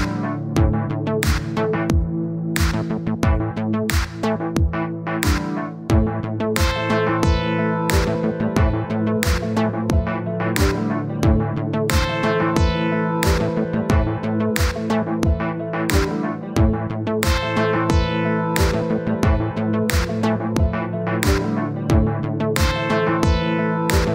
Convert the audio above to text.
(no speech)